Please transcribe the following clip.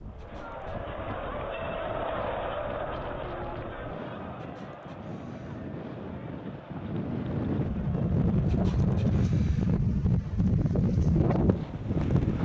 (no speech)